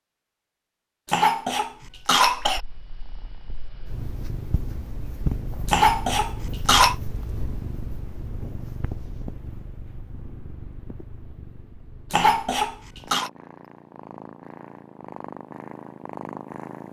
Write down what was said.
(no speech)